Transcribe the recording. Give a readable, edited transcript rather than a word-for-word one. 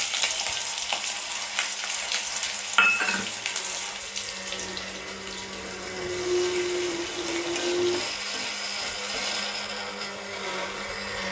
(no speech)